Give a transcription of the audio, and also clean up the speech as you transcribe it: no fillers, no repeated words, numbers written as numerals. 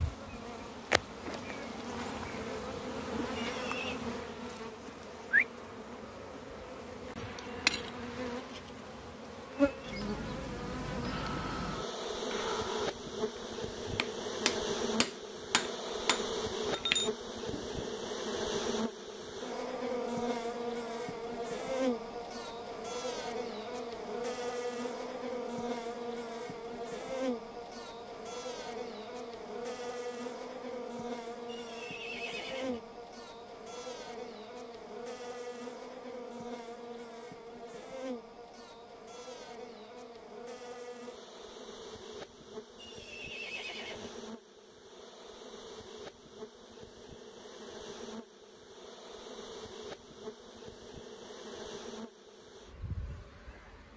(no speech)